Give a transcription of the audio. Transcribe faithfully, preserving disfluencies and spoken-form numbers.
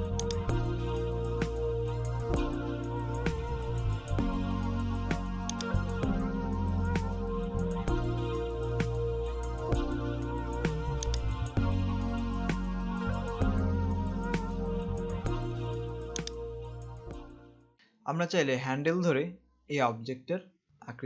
আমরা চাইলে হ্যান্ডেল ধরে এই অবজেক্টের